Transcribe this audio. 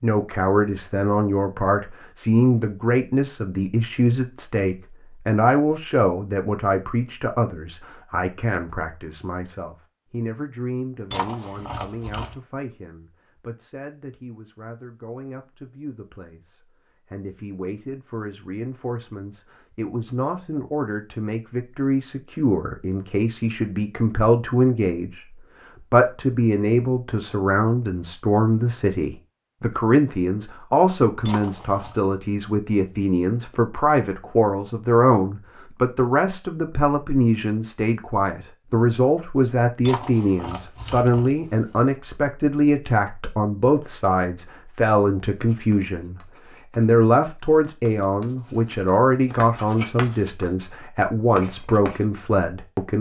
No cowardice then on your part, seeing the greatness of the issues at stake, and I will show that what I preach to others, I can practice myself." He never dreamed of anyone coming out to fight him, but said that he was rather going up to view the place, and if he waited for his reinforcements, it was not in order to make victory secure in case he should be compelled to engage, but to be enabled to surround and storm the city. The Corinthians also commenced hostilities with the Athenians for private quarrels of their own, but the rest of the Peloponnesians stayed quiet. The result was that the Athenians, suddenly and unexpectedly attacked on both sides, fell into confusion, and their left towards Eion, which had already got on some distance, at once broke and fled.